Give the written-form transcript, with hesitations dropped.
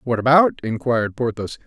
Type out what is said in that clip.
"What about?" inquired Porthos.